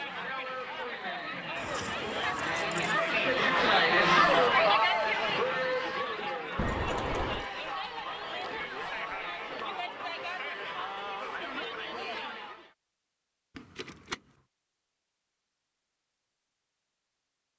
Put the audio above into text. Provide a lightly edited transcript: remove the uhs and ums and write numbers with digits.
(no speech)